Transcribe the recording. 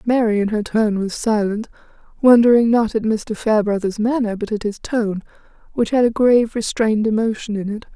Mary in her turn was silent, wondering not at Mr. Fairbrother's manner but at his tone, which had a grave restrained emotion in it.